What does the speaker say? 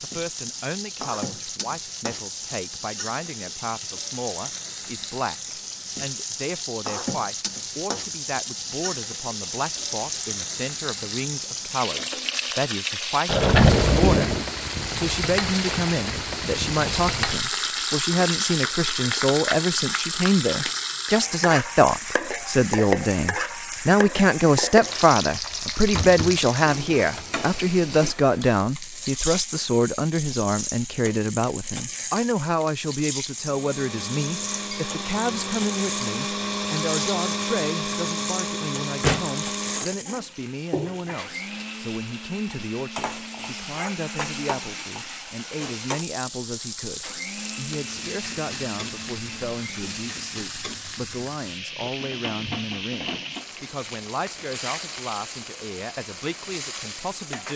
The first and only colour which white metals take by grinding their particles smaller is black, and therefore their white ought to be that which borders upon the black spot in the centre of the rings of colours, that is, the white border. So she begged him to come in, that she might talk with him, for she hadn't seen a Christian soul ever since she came there. "Just as I thought," said the old dame. "Now we can't go a step farther. A pretty bed we shall have here." After he had thus got down, he thrust the sword under his arm and carried it about with him. "I know how I shall be able to tell whether it is me, if the calves come in with me, and our dog, Tray, doesn't bark at me when I get home, then it must be me and no one else." So when he came to the orchard, he climbed up into the apple tree and ate as many apples as he could. And he had scarce got down before he fell into a deep sleep. But the lions all lay round him in a ring, because when light goes out of glass into air as obliquely as it can possibly